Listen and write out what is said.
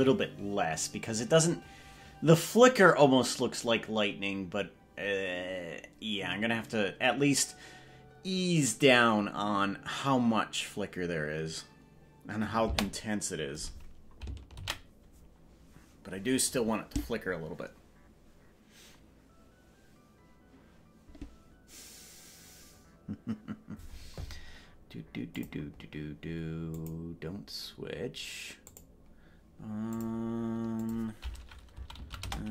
little bit less, because it doesn't... The flicker almost looks like lightning, but yeah, I'm gonna have to at least ease down on how much flicker there is and how intense it is. But I do still want it to flicker a little bit. Don't switch.